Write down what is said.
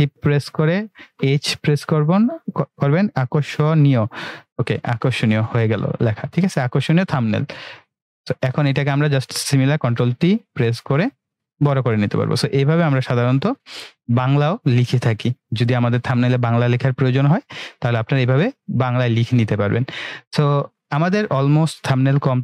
Press করে H press করবেন আকর্ষণীয়। ওকে, আকর্ষণীয় হয়ে গেল লেখা, ঠিক আছে, আকর্ষণীয় থাম্বনেল। তো এখন এটাকে আমরা জাস্ট সিমিলার কন্ট্রোল-T প্রেস করে বড় করে নিতে পারবো। সো এইভাবে আমরা সাধারণত বাংলাও লিখে থাকি। যদি আমাদের থাম্বনেলে বাংলা লেখার প্রয়োজন হয় তাহলে আপনারা এইভাবে বাংলায় লিখে নিতে পারবেন। সো আমাদের অলমোস্ট থাম্বনেল